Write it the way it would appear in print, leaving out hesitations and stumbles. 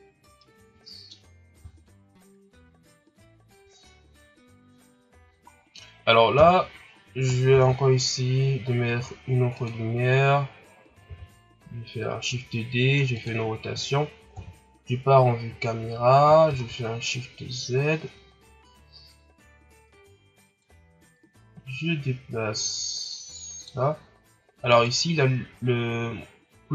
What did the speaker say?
Alors là, je vais encore essayer de mettre une autre lumière. Je vais faire un Shift D, je fais une rotation. Je pars en vue caméra, je fais un Shift Z. Je déplace ça. Alors ici, le